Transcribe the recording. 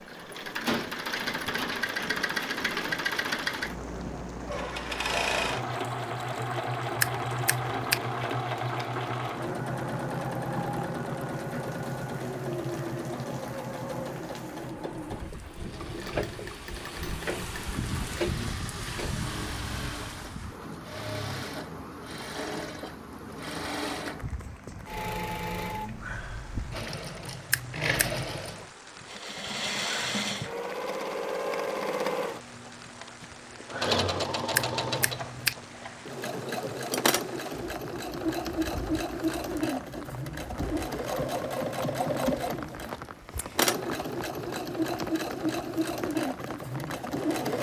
(no speech)